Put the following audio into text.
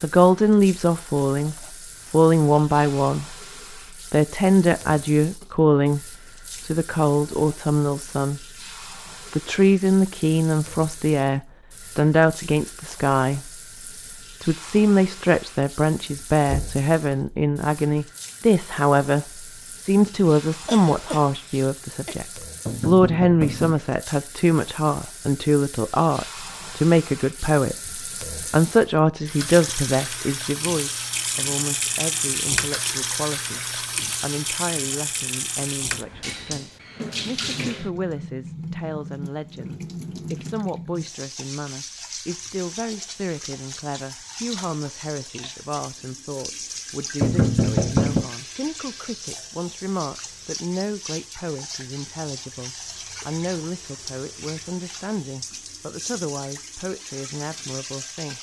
The golden leaves are falling, falling one by one, their tender adieu calling to the cold autumnal sun. The trees in the keen and frosty air stand out against the sky. 'Twould seem they stretch their branches bare to heaven in agony. This, however, seems to us a somewhat harsh view of the subject. Lord Henry Somerset has too much heart and too little art to make a good poet, and such art as he does possess is devoid of almost every intellectual quality, and entirely lacking any intellectual strength. Mr. Cooper Willis's Tales and Legends, if somewhat boisterous in manner, is still very spirited and clever. Few harmless heresies of art and thought would do this poet no harm. Cynical critics once remarked that no great poet is intelligible, and no little poet worth understanding, but that otherwise poetry is an admirable thing.